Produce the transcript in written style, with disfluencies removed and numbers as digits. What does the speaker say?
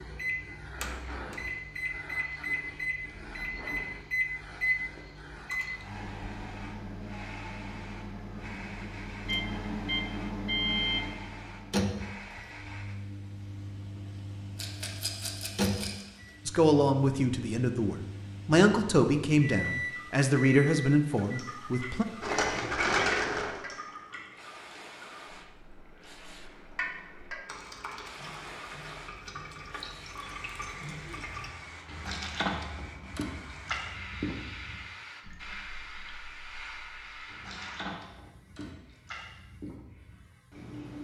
Go along with you to the end of the world. My Uncle Toby came down, as the reader has been informed, with